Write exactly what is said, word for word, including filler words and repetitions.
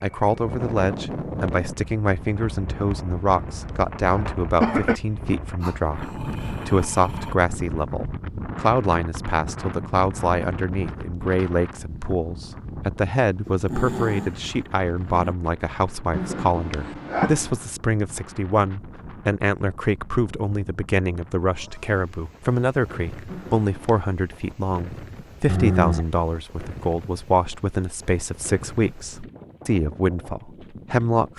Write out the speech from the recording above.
I crawled over the ledge, and by sticking my fingers and toes in the rocks, got down to about fifteen feet from the drop, to a soft grassy level. Cloud line is passed till the clouds lie underneath in gray lakes and pools. At the head was a perforated sheet iron bottom like a housewife's colander. This was the spring of sixty-one, and Antler Creek proved only the beginning of the rush to Caribou. From another creek, only four hundred feet long, fifty thousand dollars worth of gold was washed within a space of six weeks. Sea of windfall. Hemlock,